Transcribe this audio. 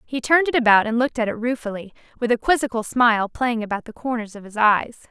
He turned it about and looked at it ruefully, with a quizzical smile playing about the corners of his eyes.